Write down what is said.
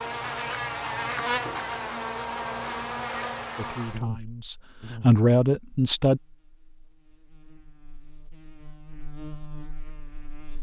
3 times and read it instead.